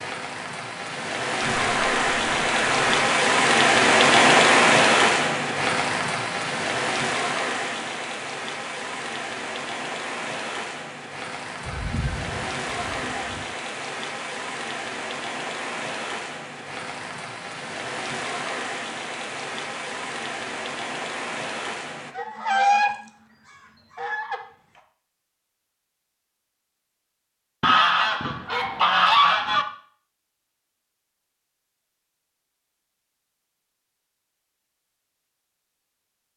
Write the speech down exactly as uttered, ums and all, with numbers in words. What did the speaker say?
(no speech)